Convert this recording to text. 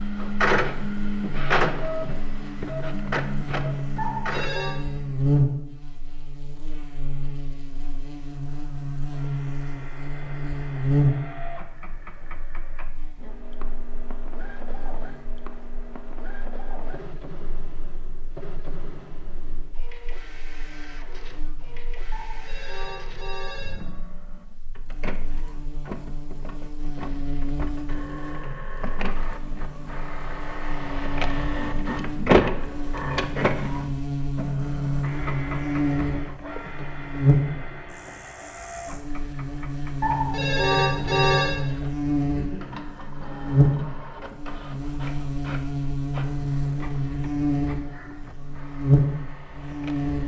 (no speech)